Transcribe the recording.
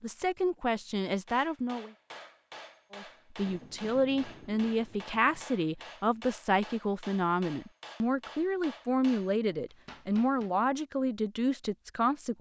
The second question is that of knowing the utility and the efficacy of the psychical phenomenon, more clearly formulated it, and more logically deduced its consequences.